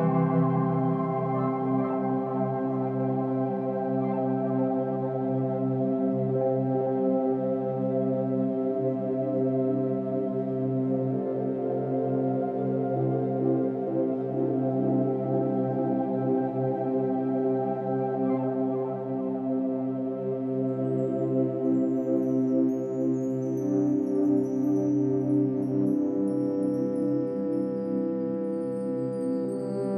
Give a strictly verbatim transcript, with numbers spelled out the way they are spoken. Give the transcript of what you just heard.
(no speech)